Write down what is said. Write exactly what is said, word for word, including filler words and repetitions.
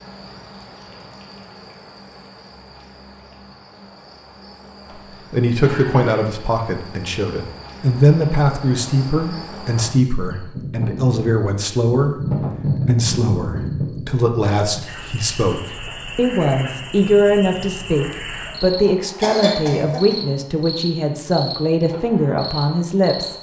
And he took the coin out of his pocket and showed it. And then the path grew steeper and steeper, and Elzevir went slower and slower, till at last he spoke. He was eager enough to speak, but the extremity of weakness to which he had sunk laid a finger upon his lips.